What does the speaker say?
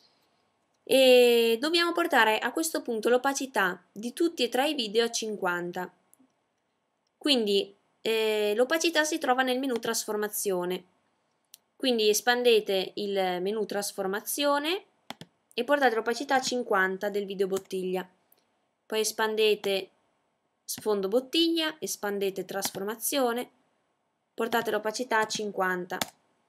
e dobbiamo portare a questo punto l'opacità di tutti e tre i video a 50. Quindi l'opacità si trova nel menu trasformazione, quindi espandete il menu trasformazione e portate l'opacità a 50 del video bottiglia, poi espandete sfondo bottiglia, espandete trasformazione, portate l'opacità a 50